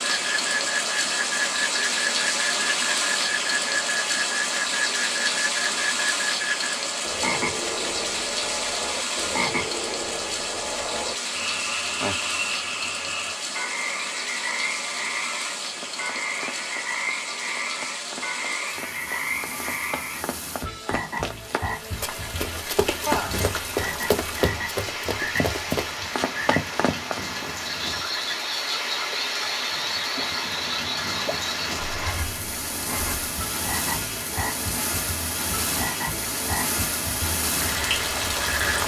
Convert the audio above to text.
(no speech)